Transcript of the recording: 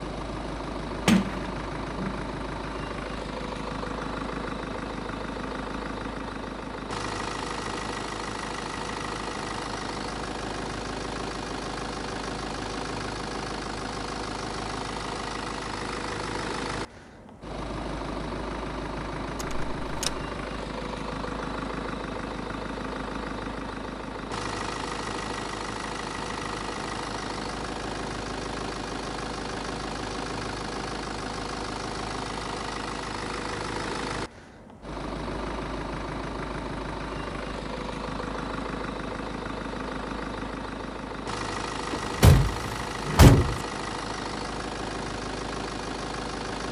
(no speech)